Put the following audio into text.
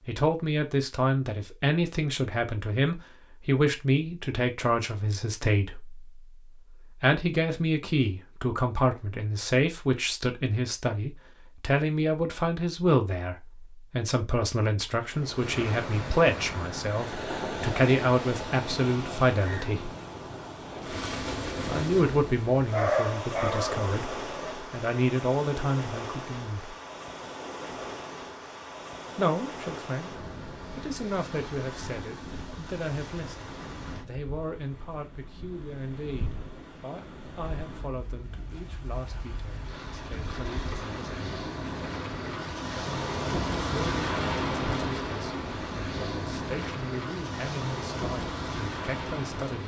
He told me at this time that if anything should happen to him, he wished me to take charge of his estate. And he gave me a key to a compartment in the safe which stood in his study, telling me I would find his will there, and some personal instructions which he had me pledge myself to carry out with absolute fidelity. I knew it would be morning before he would be discovered, and I needed all the time that I could gain. "No," shook Frank. "It is enough that you have said it, and that I have listened. They were in part peculiar indeed, but I have followed them to each last detail as faithfully as I was able. There was a stationary room hanging in the sky, and backed by studded